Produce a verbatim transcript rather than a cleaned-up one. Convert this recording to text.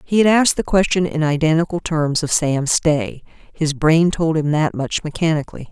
He had asked the question in identical terms of Sam Stay. His brain told him that much mechanically.